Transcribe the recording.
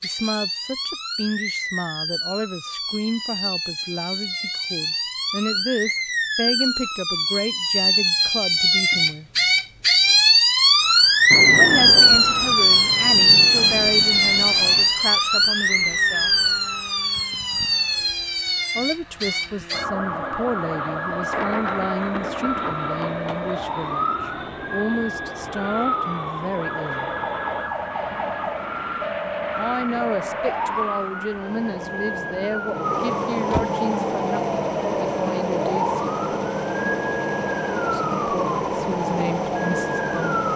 He smiled such a fiendish smile that Oliver screamed for help as loud as he could, and at this Fagin picked up a great jagged club to beat him with. When Leslie entered her room, Annie, still buried in her novel, was crouched up on the windowsill. Oliver Twist was the son of a poor lady who was found lying in the street one day in an English village, almost starved and very ill. "I know a 'spectable old gentleman as lives there what will give you lodgings for nothing, if I introduce you," said the poor aunt, who was named Mrs. Bumble.